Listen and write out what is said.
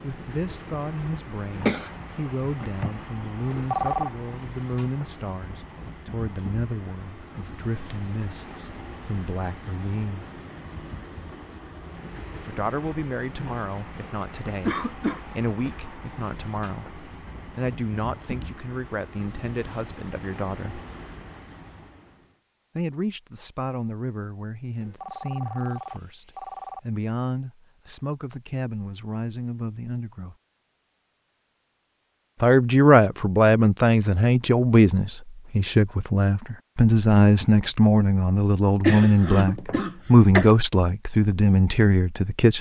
With this thought in his brain, he rode down from the luminous upper world of the moon and stars toward the netherworld of drifting mists and black ravine. Your daughter will be married tomorrow, if not today. In a week, if not tomorrow. And I do not think you can regret the intended husband of your daughter. They had reached the spot on the river where he had seen her first, and beyond, the smoke of the cabin was rising above the undergrowth. Served you right for blabbing things that ain't your business. He shook with laughter, opened his eyes next morning on the little old woman in black, moving ghost-like through the dim interior to the kitchen.